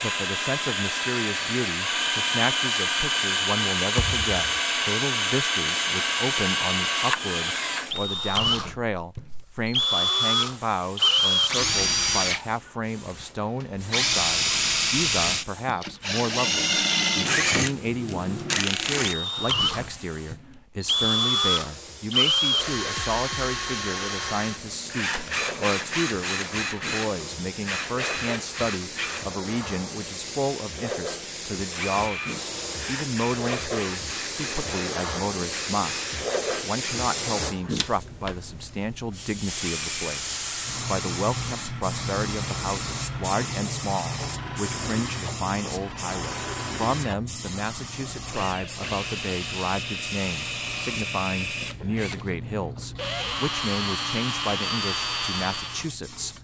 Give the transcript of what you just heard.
but for the sense of mysterious beauty, for snatches of pictures one will never forget, for little vistas which open on the upward or the downward trail, framed by hanging boughs or encircled by a half frame of stone and hillside. These are, perhaps, more lovely. In 1681 the interior, like the exterior, is sternly bare. You may see, too, a solitary figure with a scientist's suit, or a tutor with a group of boys, making a first-hand study of a region which is full of interest to the geologist. Even motoring through, too quickly as motorists must, one cannot help being struck by the substantial dignity of the place, by the well-kept prosperity of the houses, large and small, which fringe the fine old highway. From them the Massachusetts tribe about the bay derived its name, signifying near the great hills, which name was changed by the English to Massachusetts